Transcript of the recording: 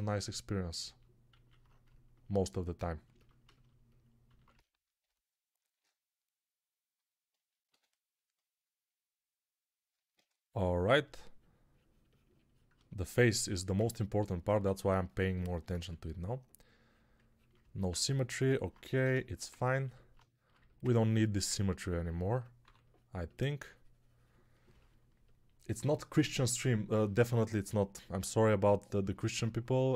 nice experience most of the time. Alright, the face is the most important part, that's why I'm paying more attention to it now. No symmetry, okay, it's fine. We don't need this symmetry anymore, I think. It's not Christian stream, definitely it's not. I'm sorry about the Christian people.